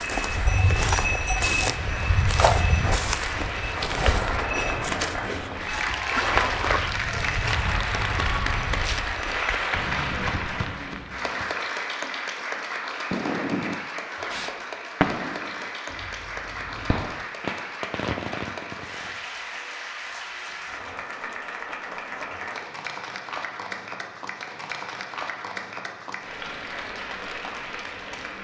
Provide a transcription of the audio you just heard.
(no speech)